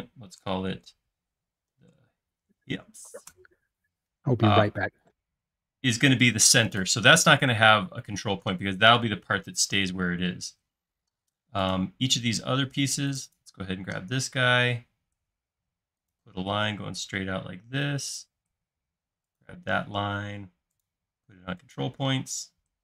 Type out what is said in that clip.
let's call it the hips. I'll be right back. Is going to be the center. So that's not going to have a control point because that'll be the part that stays where it is. Each of these other pieces, let's go ahead and grab this guy. Put a line going straight out like this. Grab that line. Put it on control points.